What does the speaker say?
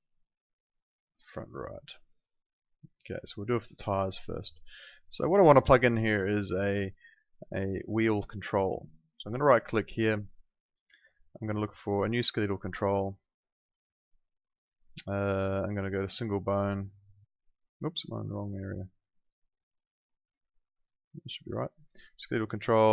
front right. Okay, so we'll do it for the tires first. So what I want to plug in here is a wheel control. So I'm going to right click here. I'm going to look for a new skeletal control. I'm going to go to single bone. Oops, I'm in the wrong area. That should be right. Skeletal control.